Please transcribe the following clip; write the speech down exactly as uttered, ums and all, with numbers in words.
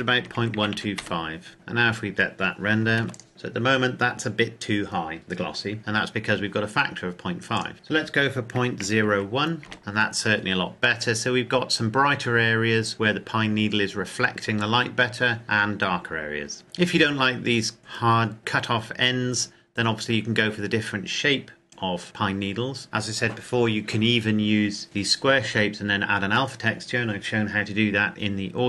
about zero point one two five. And now if we let that render, so at the moment that's a bit too high, the glossy, and that's because we've got a factor of zero point five. So let's go for zero point zero one, and that's certainly a lot better. So we've got some brighter areas where the pine needle is reflecting the light better, and darker areas. If you don't like these hard cut off ends, then obviously you can go for the different shape of pine needles. As I said before, you can even use these square shapes and then add an alpha texture, and I've shown how to do that in the